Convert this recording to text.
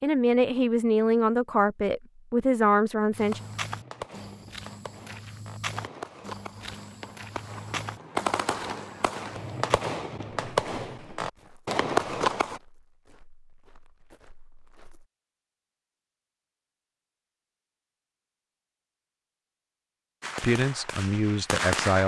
In a minute, he was kneeling on the carpet with his arms around Sancho. Students amused to exile